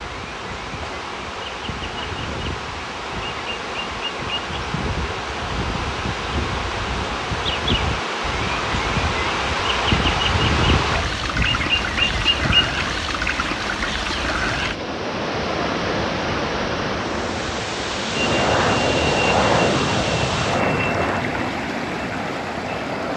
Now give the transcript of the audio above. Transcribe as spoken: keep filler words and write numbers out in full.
(no speech)